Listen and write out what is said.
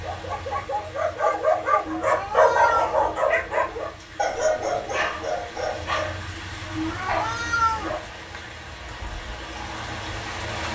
(no speech)